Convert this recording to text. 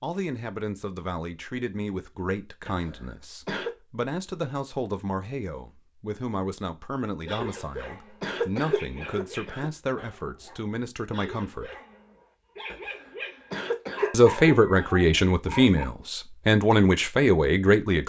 All the inhabitants of the valley treated me with great kindness; but as to the household of Marheyo, with whom I was now permanently domiciled, nothing could surpass their efforts to minister to my comfort. It is a favourite recreation with the females, and one in which Fayaway greatly